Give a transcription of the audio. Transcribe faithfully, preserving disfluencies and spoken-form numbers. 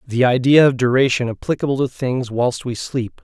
The idea of duration applicable to things whilst we sleep